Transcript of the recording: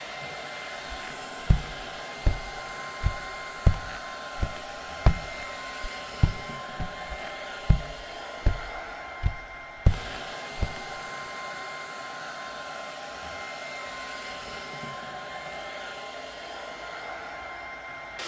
(no speech)